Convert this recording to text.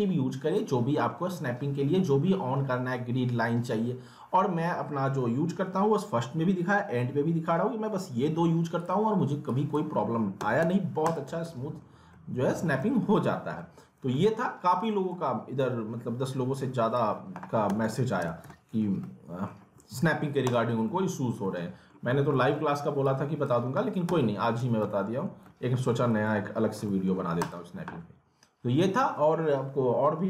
Use करें, जो भी आपको स्नैपिंग के लिए जो भी ऑन करना है, ग्रिड लाइन चाहिए। और मैं अपना जो यूज करता हूँ बस फर्स्ट में भी दिखाया, एंड में भी दिखा रहा हूँ कि मैं बस ये 2 यूज करता हूँ और मुझे कभी कोई प्रॉब्लम आया नहीं, बहुत अच्छा स्मूथ जो है स्नैपिंग हो जाता है। तो ये था, काफ़ी लोगों का इधर मतलब 10 लोगों से ज़्यादा का मैसेज आया कि स्नैपिंग के रिगार्डिंग उनको इशूज़ हो रहे हैं। मैंने तो लाइव क्लास का बोला था कि बता दूंगा, लेकिन कोई नहीं, आज ही मैं बता दिया हूँ। लेकिन सोचा नया एक अलग से वीडियो बना देता हूँ स्नैपिंग पे। तो ये था, और आपको और भी